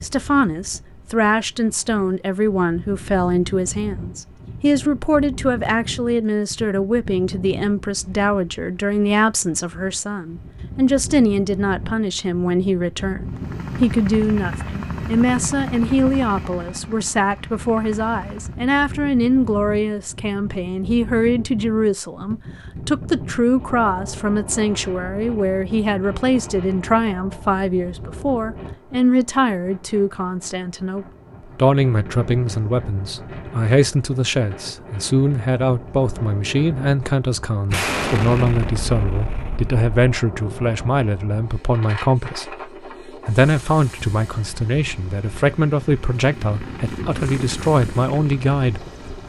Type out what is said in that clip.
Stephanus thrashed and stoned everyone who fell into his hands. He is reported to have actually administered a whipping to the Empress Dowager during the absence of her son, and Justinian did not punish him when he returned. He could do nothing. Emesa and Heliopolis were sacked before his eyes, and after an inglorious campaign he hurried to Jerusalem, took the true cross from its sanctuary where he had replaced it in triumph 5 years before, and retired to Constantinople. Donning my trappings and weapons, I hastened to the sheds, and soon had out both my machine and Cantor's Khan, for no longer discernible did I have ventured to flash my little lamp upon my compass. And then I found to my consternation that a fragment of the projectile had utterly destroyed my only guide.